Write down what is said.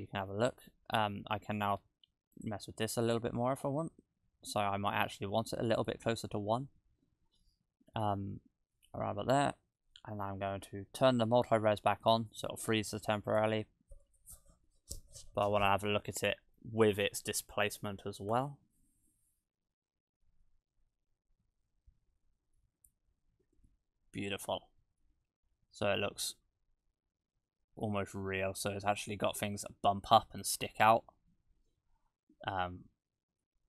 You can have a look. I can now mess with this a little bit more if I want. So I might actually want it a little bit closer to 1. Around about there. And I'm going to turn the multi-res back on, so it'll freeze it temporarily. But I want to have a look at it with its displacement as well. Beautiful. So it looks almost real, so it's actually got things that bump up and stick out.